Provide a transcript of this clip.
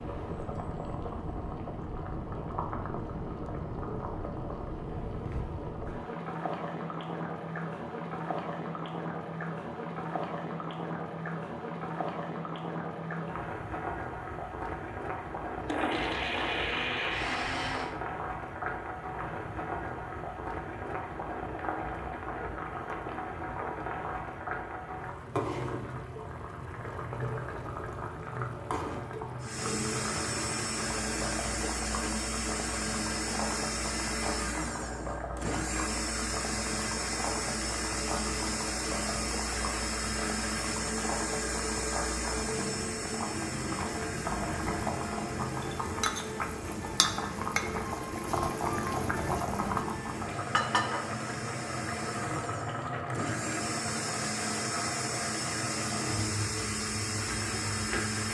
(no speech)